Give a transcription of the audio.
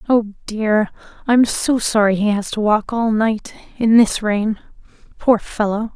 Oh dear, I'm so sorry he has to walk all night in this rain. Poor fellow.